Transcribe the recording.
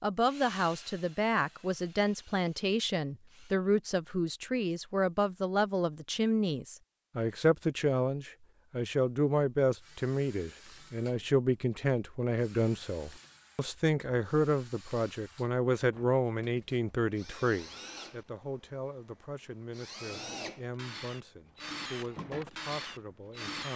Above the house to the back was a dense plantation, the roots of whose trees were above the level of the chimneys. I accept the challenge. I shall do my best to meet it, and I shall be content when I have done so. I think I heard of the project when I was at Rome in 1833, at the hotel of the Prussian minister M. Bunsen, who was most hospitable and kind.